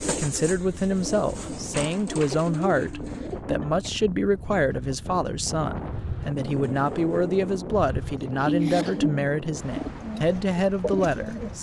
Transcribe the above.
considered within himself, saying to his own heart that much should be required of his father's son, and that he would not be worthy of his blood if he did not endeavor to merit his name. Head to head of the letter,